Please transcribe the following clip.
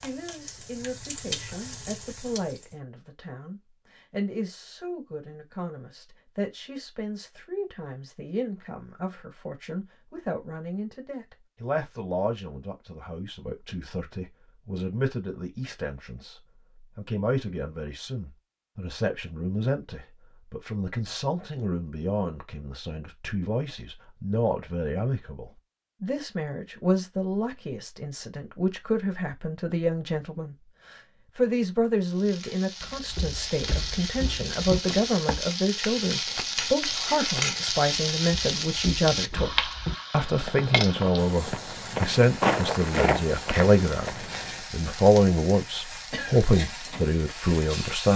He lives in reputation at the polite end of the town, and is so good an economist that she spends 3 times the income of her fortune without running into debt. He left the lodge and went up to the house about 2:30, was admitted at the east entrance, and came out again very soon. The reception room was empty, but from the consulting room beyond came the sound of 2 voices, not very amicable. This marriage was the luckiest incident which could have happened to the young gentleman, for these brothers lived in a constant state of contention about the government of their children, both heartily despising the method which each other took. After thinking it all over, he sent Mr. Lindsay a telegram in the following words, hoping that he would fully understand.